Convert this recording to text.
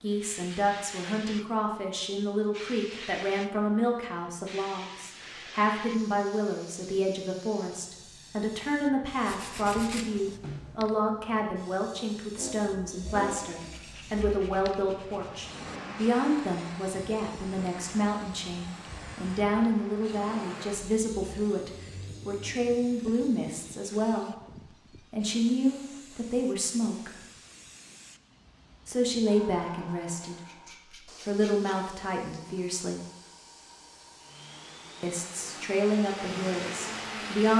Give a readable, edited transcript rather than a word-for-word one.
Geese and ducks were hunting crawfish in the little creek that ran from a milk house of logs, half hidden by willows at the edge of the forest, and a turn in the path brought into view a log cabin well chinked with stones and plaster, and with a well-built porch. Beyond them was a gap in the next mountain chain, and down in the little valley, just visible through it, were trailing blue mists as well, and she knew that they were smoke. So she lay back and rested, her little mouth tightened fiercely. Mists trailing up the hills, beyond